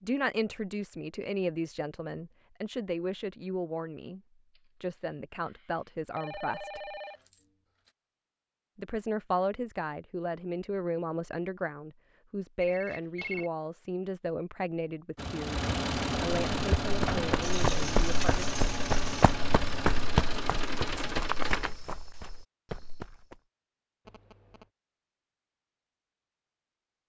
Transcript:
Do not introduce me to any of these gentlemen, and should they wish it, you will warn me." Just then the Count felt his arm pressed. The prisoner followed his guide, who led him into a room almost underground, whose bare and reeking walls seemed as though impregnated with fumes. A lamp placed on the floor illuminated the apartment.